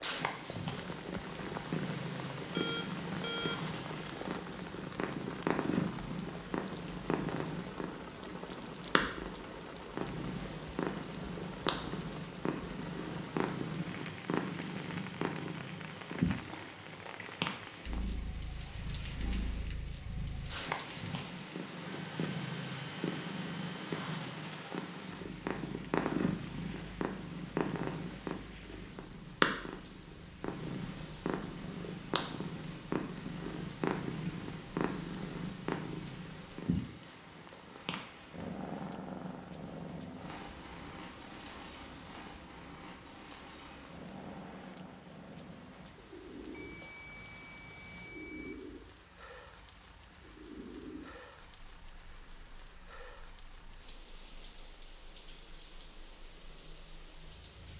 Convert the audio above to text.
(no speech)